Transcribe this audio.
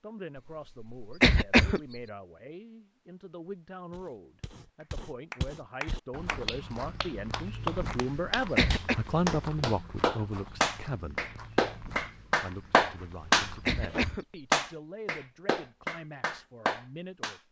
Stumbling across the moor together, we made our way into the Wigtown Road, at the point where the high stone pillars marked the entrance to the Floomber Avenue. I climbed up on the rock which overlooks the cavern. I looked to the right and to the left. To delay the dreaded climax for a minute or